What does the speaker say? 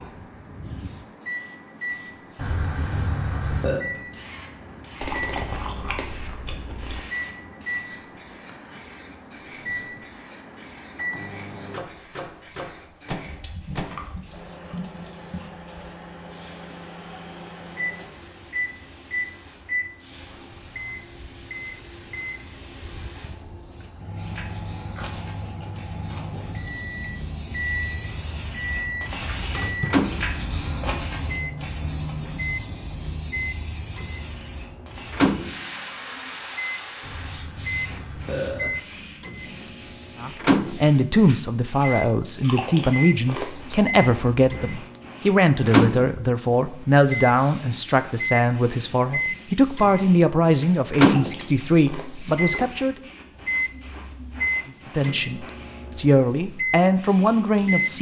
And the tombs of the pharaohs in the Theban region can ever forget them. He ran to the litter, therefore, knelt down and struck the sand with his forehead. He took part in the uprising of 1863, but was captured in detention yearly, and from one grain of